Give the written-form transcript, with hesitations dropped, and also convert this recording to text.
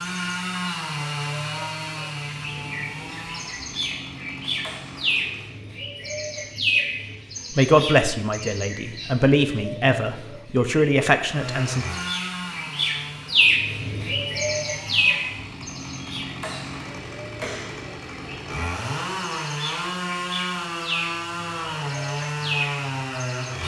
May God bless you, my dear lady, and believe me, ever, your truly affectionate and sincere...